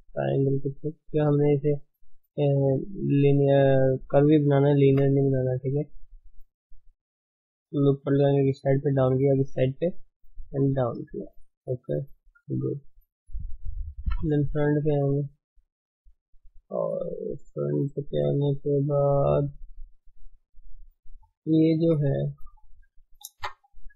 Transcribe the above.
Triangle के through, क्या हमने इसे लीनियर कर्व भी बनाना है, लीनियर नहीं बनाना, ठीक है। हम लोग ऊपर लगाएंगे, किस साइड पे डाउन किया, किस साइड पे एंड डाउन किया, ओके गुड। देन फ्रंट पे आएंगे और फ्रंट पे आने के बाद ये जो है